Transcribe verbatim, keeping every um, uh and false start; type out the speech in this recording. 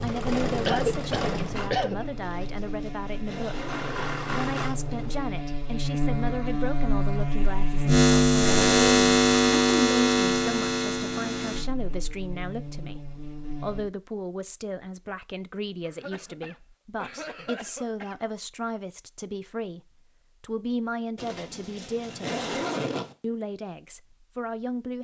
I never knew there was such a thing until after Mother died and I read about it in a book. Then I asked Aunt Janet, and she said Mother had broken all the looking glasses in the house. Nothing amazed me so much as to find how shallow the stream now looked to me, although the pool was still as black and greedy as it used to be. But if so thou ever strivest to be free, 'twill be my endeavour to be dear to her new laid eggs for our young blue